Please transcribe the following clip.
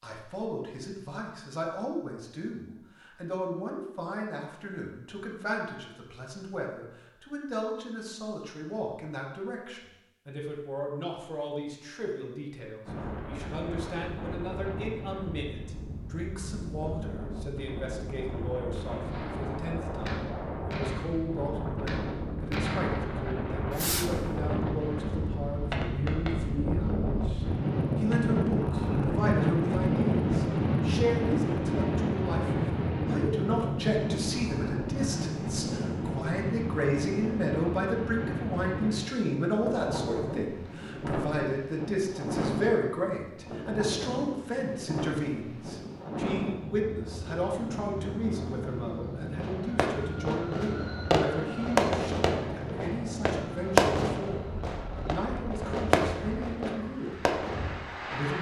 I followed his advice, as I always do, and on one fine afternoon took advantage of the pleasant weather to indulge in a solitary walk in that direction. And if it were not for all these trivial details, we should understand one another in a minute. Drink some water, said the investigating lawyer softly for the 10th time. It was cold autumn rain, but in spite of the cold, they walked up and down the roads of the park for nearly 3 hours. He lent her books, provided her with ideas, shared his intellectual life with her. I do not object to see them at a distance, quietly grazing in a meadow by the brink of a winding stream and all that sort of thing, provided the distance is very great and a strong fence intervenes. She, witness, had often tried to reason with her mother and had induced her to join her. Neither he nor she had any such adventure before. Neither was conscious of any of it. Little